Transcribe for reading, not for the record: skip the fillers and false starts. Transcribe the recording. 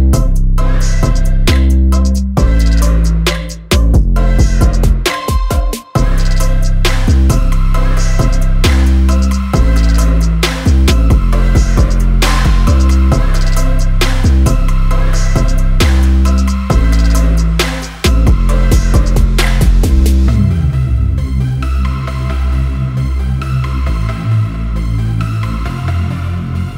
(no speech)